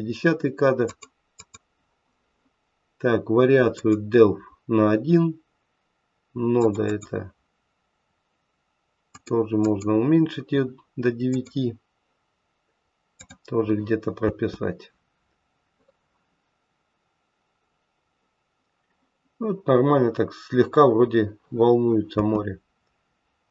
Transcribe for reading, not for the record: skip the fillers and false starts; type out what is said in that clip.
10 кадр. Так, вариацию delf на 1. Нода это тоже можно уменьшить ее до 9. Тоже где-то прописать. Вот нормально так, слегка вроде волнуется море.